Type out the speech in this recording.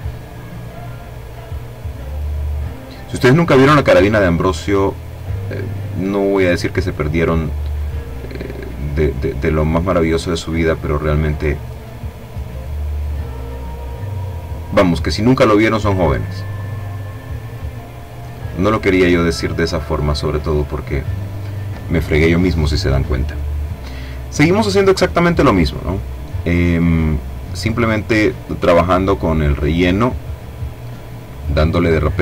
Si ustedes nunca vieron la carabina de Ambrosio, no voy a decir que se perdieron de lo más maravilloso de su vida, pero realmente, vamos, que si nunca lo vieron son jóvenes. No lo quería yo decir de esa forma, sobre todo porque me fregué yo mismo, si se dan cuenta. Seguimos haciendo exactamente lo mismo, ¿no? Simplemente trabajando con el relleno, dándole de repente